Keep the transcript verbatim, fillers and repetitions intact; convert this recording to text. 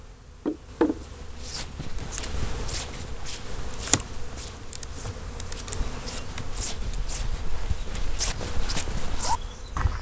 (no speech)